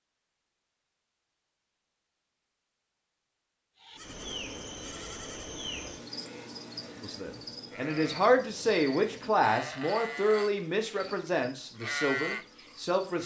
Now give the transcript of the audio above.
What's that? And it is hard to say which class more thoroughly misrepresents the sober, self